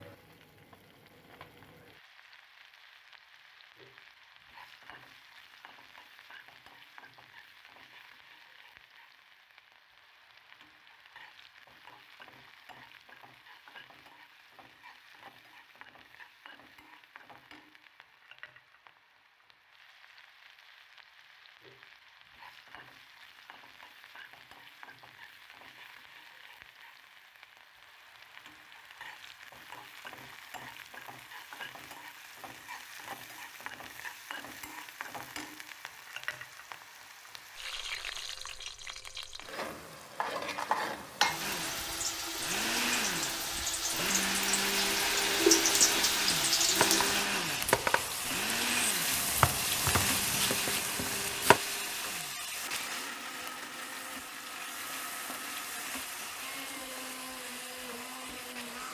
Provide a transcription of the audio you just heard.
(no speech)